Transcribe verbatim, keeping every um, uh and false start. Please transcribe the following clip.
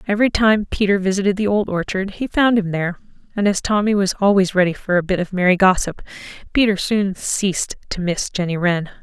Every time Peter visited the old orchard, he found him there, and as Tommy was always ready for a bit of merry gossip, Peter soon ceased to miss Jenny Wren.